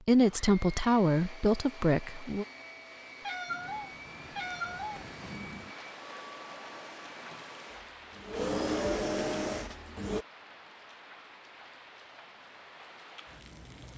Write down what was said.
In its temple tower, built of brick,